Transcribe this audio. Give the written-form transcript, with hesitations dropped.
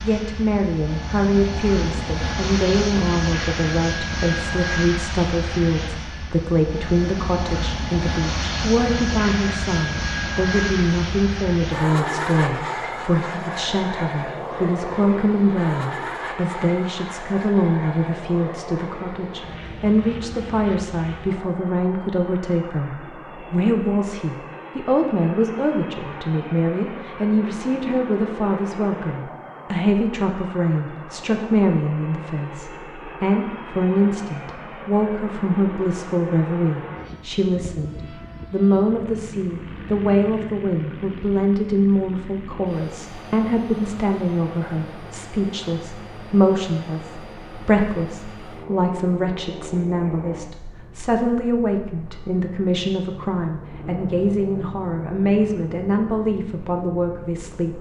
Yet Marian hurried furiously, conveying on over the wet and slippery stubble fields that lay between the cottage and the beach. Were he by her side, there would be nothing formidable in store, for he would shatter her with his cloak and umbrella as they should scud along over the fields to the cottage and reach the fireside before the rain could overtake them. Where was he? The old man was overjoyed to meet Marian, and he received her with a father's welcome. A heavy drop of rain struck Marian in the face, and, for an instant, woke her from her blissful reverie. She listened. The moan of the sea, the wail of the wind were blended in mournful chorus. Anne had been standing over her, speechless, motionless, breathless, like some wretched somnambulist, suddenly awakened in the commission of a crime, and gazing in horror, amazement, and unbelief upon the work of his sleep.